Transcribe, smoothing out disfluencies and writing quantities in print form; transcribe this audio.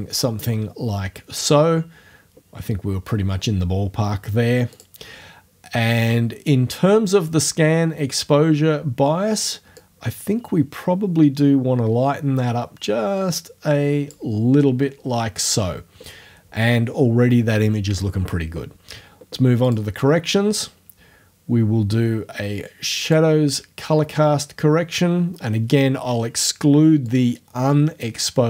something like so. I think we were pretty much in the ballpark there. And in terms of the scan exposure bias, I think we probably do want to lighten that up just a little bit like so. And already that image is looking pretty good. Let's move on to the corrections. We will do a shadows color cast correction. And again, I'll exclude the unexposed